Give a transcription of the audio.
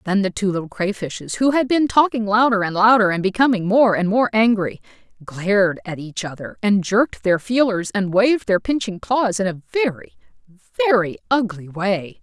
Then the 2 little crayfishes, who had been talking louder and louder and becoming more and more angry, glared at each other and jerked their feelers and waved their pinching claws in a very, very ugly way.